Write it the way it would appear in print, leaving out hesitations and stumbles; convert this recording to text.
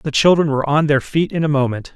The children were on their feet in a moment.